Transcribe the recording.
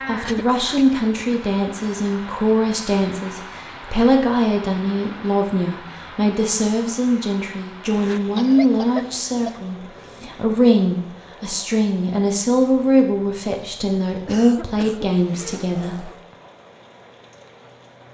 After Russian country dancers and chorus dancers, Pelagaya Danilovna made the serfs and gentry join in one large circle. A ring, a string, and a silver rouble were fetched, and they all played games together.